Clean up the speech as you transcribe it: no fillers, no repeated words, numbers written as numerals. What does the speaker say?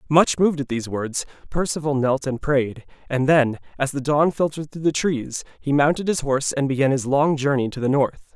Much moved at these words, Percival knelt and prayed, and then, as the dawn filtered through the trees, he mounted his horse and began his long journey to the north.